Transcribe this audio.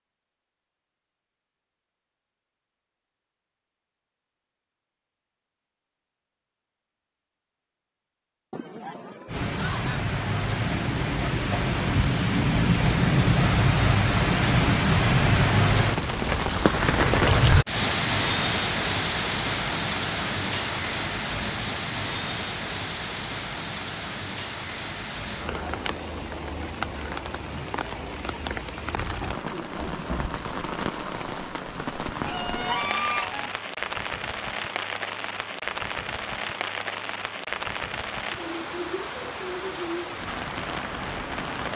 (no speech)